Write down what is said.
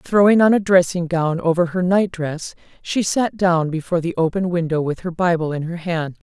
Throwing on a dressing gown over her nightdress, she sat down before the open window with her Bible in her hand.